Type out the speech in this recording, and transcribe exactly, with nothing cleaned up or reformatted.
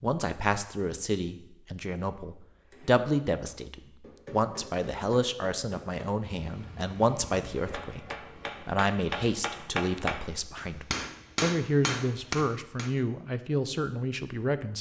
Once I passed through a city, Adrianople, doubly devastated, once by the hellish arson of my own hand, and once by the earthquake, and I made haste to leave that place behind me. Better hear this first from you. I feel certain we shall be reconciled.